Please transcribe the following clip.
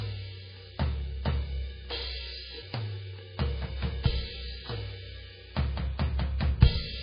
(no speech)